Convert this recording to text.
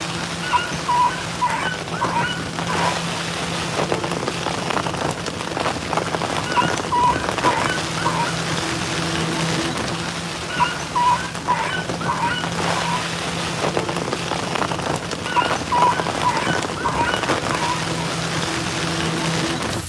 (no speech)